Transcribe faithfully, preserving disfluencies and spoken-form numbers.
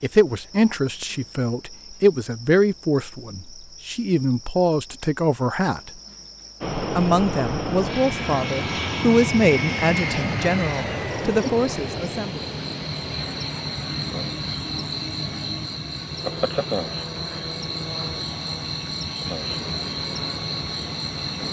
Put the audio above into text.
If it was interest she felt, it was a very forced one. She even paused to take off her hat. Among them was Wolffather, who was made an adjutant general to the forces assembled.